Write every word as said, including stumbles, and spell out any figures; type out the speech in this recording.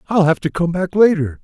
I'll have to come back later.